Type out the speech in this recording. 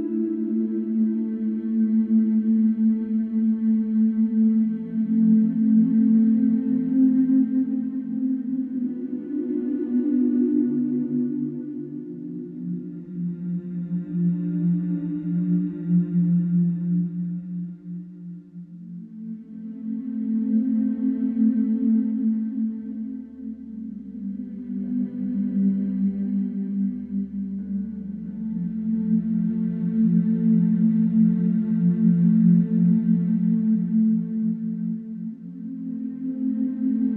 (no speech)